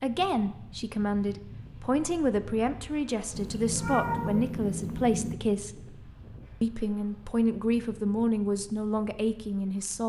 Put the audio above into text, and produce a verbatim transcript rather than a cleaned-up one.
Again, she commanded, pointing with a peremptory gesture to the spot where Nicholas had placed the kiss. Weeping and poignant grief of the morning was no longer aching in his soul.